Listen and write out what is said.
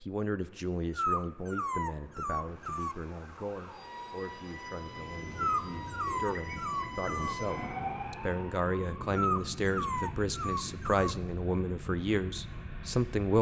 He wondered if Julius really believed the men at the Bower to be Bernard Gore, or if he was trying to tell him what he, Durin, thought himself. Berengaria, climbing the stairs with a briskness surprising in a woman of her years. Something